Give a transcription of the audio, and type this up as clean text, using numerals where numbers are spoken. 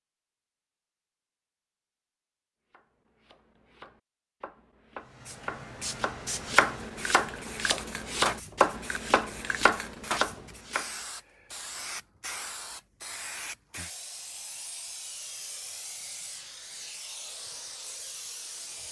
(no speech)